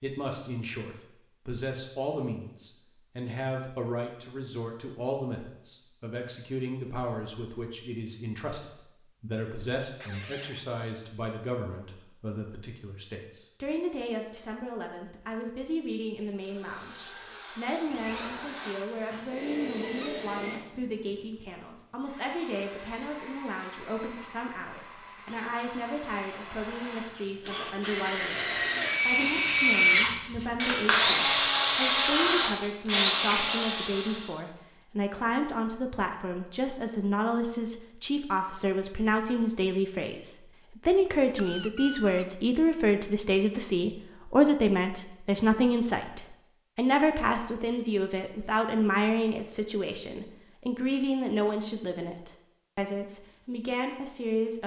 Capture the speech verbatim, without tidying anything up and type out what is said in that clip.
It must, in short, possess all the means and have a right to resort to all the methods of executing the powers with which it is entrusted, that are possessed and exercised by the government of the particular states. During the day of December eleventh, I was busy reading in the main lounge. Ned, Len, and Conseil were observing the luminous waters through the gaping panels. Almost every day, the panels in the lounge were open for some hours, and our eyes never tired of probing the mysteries of the underwater world. By the next morning, November eighteenth, I was fully recovered from the exhaustion of the day before, and I climbed onto the platform just as the Nautilus's chief officer was pronouncing his daily phrase. It then occurred to me that these words either referred to the state of the sea, or that they meant, "There's nothing in sight." I never passed within view of it without admiring its situation, and grieving that no one should live in it. Deserts, and began a series of